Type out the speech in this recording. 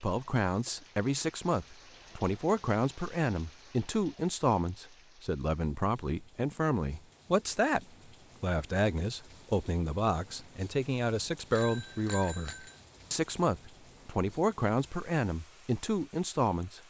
12 crowns every 6 months, 24 crowns per annum, in 2 instalments," said Levin promptly and firmly. "What's that?" laughed Agnes, opening the box and taking out a 6-barrelled revolver. "6 months, 24 crowns per annum, in 2 instalments."